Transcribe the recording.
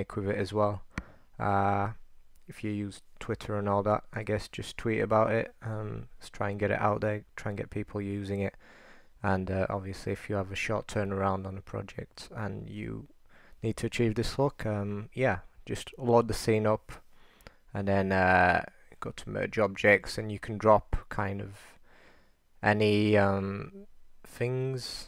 with it as well. If you use Twitter and all that, I guess just tweet about it. Let's try and get it out there, try and get people using it. And obviously if you have a short turnaround on a project and you need to achieve this look, yeah, just load the scene up and then go to merge objects, and you can drop kind of any things